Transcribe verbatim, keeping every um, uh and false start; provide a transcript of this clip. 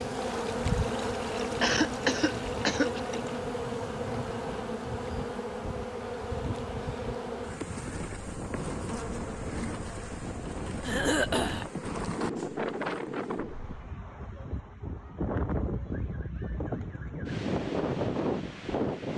(no speech)